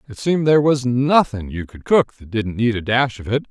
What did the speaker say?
It seemed there was nothing you could cook that didn't need a dash of it.